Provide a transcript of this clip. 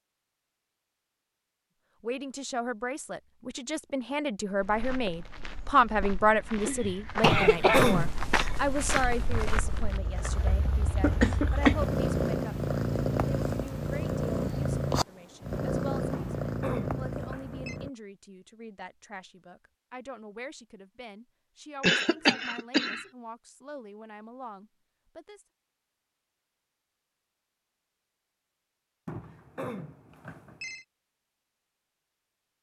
waiting to show her bracelet, which had just been handed to her by her maid, Pomp having brought it from the city late the night before. "I was sorry for your disappointment yesterday," he said, "but I hope these will make up for it. It will give you a great deal of useful information, as well as amusement. Well, it could only be an injury to you to read that trashy book. I don't know where she could have been. She always thinks of my lameness and walks slowly when I'm along. But this..."